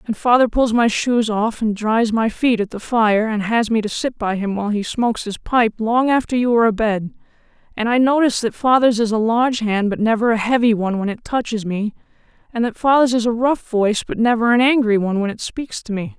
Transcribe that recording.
and Father pulls my shoes off and dries my feet at the fire and has me to sit by him while he smokes his pipe long after you are abed. And I notice that Father's is a large hand but never a heavy one when it touches me, and that Father's is a rough voice but never an angry one when it speaks to me.